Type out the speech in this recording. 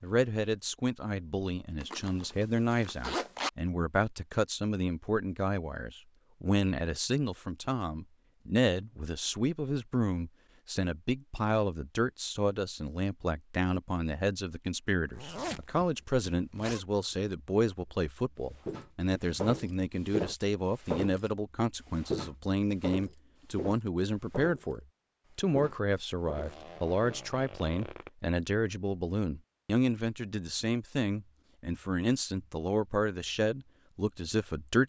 The red-headed, squint-eyed bully and his chums had their knives out and were about to cut some of the important guy wires, when, at a signal from Tom, Ned, with a sweep of his broom, sent a big pile of the dirt, sawdust, and lampblack down upon the heads of the conspirators. A college president might as well say that boys will play football, and that there's nothing they can do to stave off the inevitable consequences of playing the game to one who isn't prepared for it. 2 more crafts arrived, a large triplane and a dirigible balloon. The young inventor did the same thing, and for an instant the lower part of the shed looked as if a dirt